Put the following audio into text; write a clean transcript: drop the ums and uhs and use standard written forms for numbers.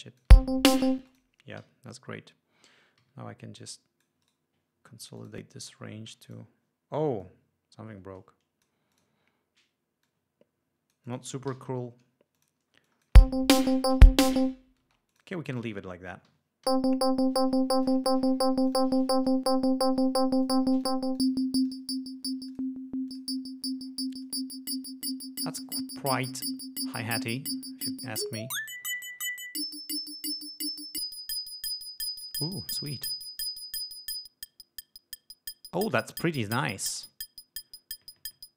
it. Yeah, that's great. Now I can just consolidate this range to... Oh, something broke. Not super cool. Okay, we can leave it like that. That's quite hi-hatty, if you ask me. Ooh, sweet. Oh, that's pretty nice.